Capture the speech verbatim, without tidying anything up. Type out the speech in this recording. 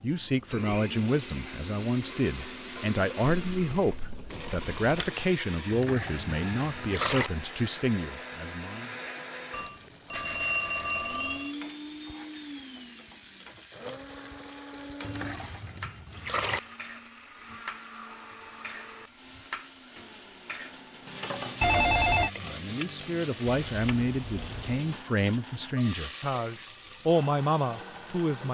You seek for knowledge and wisdom, as I once did, and I ardently hope that the gratification of your wishes may not be a serpent to sting you, as mine. And the new spirit of life animated the decaying frame of the stranger. Child, oh my mama, who is my